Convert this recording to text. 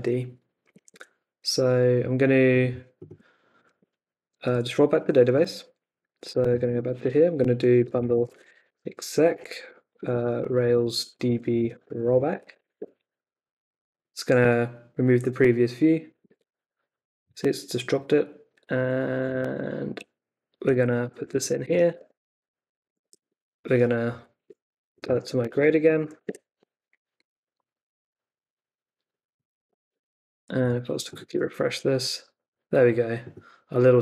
D. So I'm going to just roll back the database. So I'm going to go back to here. I'm going to do bundle exec Rails DB rollback. It's going to remove the previous view. See, it's just dropped it, and we're going to put this in here. We're going to tell it to migrate again. And if I was to quickly refresh this, there we go. Our little